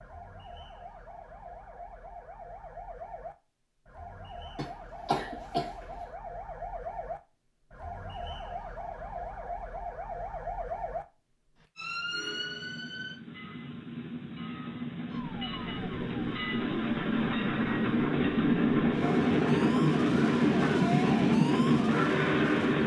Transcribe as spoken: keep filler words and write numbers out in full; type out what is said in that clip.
(no speech)